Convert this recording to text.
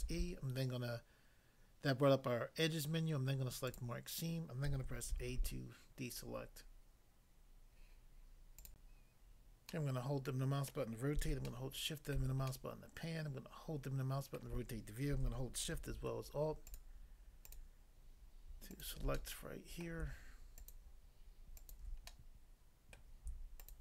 A. I'm then going to, that brought up our edges menu. I'm then going to select Mark Seam. I'm then going to press A to deselect. I'm going to hold them the mouse button to rotate. I'm going to hold Shift them in the mouse button to pan. I'm going to hold them in the mouse button to rotate the view. I'm going to hold Shift as well as Alt to select right here.